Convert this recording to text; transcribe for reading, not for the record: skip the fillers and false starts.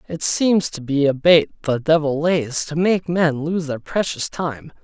It seems to be a bait the devil lays to make men lose their precious time.